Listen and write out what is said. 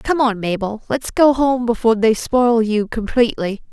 Come on, Mabel, let's go home before they spoil you completely.